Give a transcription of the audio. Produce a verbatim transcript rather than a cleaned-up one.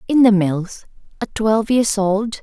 In the mills, a twelve years old